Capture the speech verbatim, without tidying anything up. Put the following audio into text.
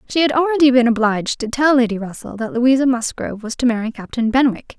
She had already been obliged to tell Lady Russell that Louisa Musgrove was to marry Captain Benwick,